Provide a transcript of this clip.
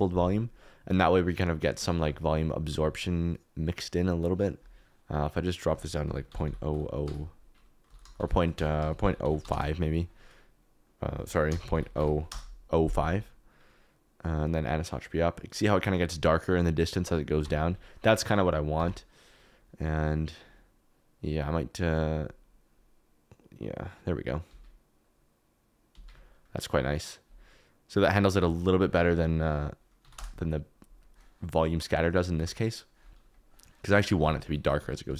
hold volume, and that way we kind of get some like volume absorption mixed in a little bit. If I just drop this down to like 0.00 or 0.05 maybe, sorry, 0.005, and then anisotropy up. See how it kind of gets darker in the distance as it goes down? That's kind of what I want. And yeah, I might, yeah, there we go. That's quite nice. So that handles it a little bit better than the volume scatter does in this case, because I actually want it to be darker as it goes